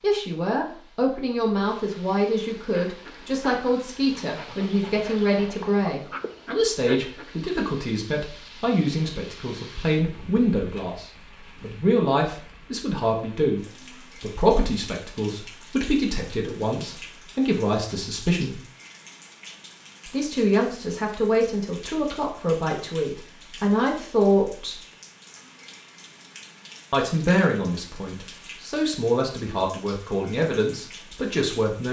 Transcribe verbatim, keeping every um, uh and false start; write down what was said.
Yes, you were, opening your mouth as wide as you could, just like old Skeeter when he's getting ready to bray. At this stage, the difficulty is met by using spectacles of plain window glass. But in real life, this would hardly do. The property spectacles would be detected at once and give rise to suspicion. These two youngsters have to wait until two o'clock for a bite to eat, and I thought... Item bearing on this point, so small as to be hardly worth calling evidence, but just worth noting.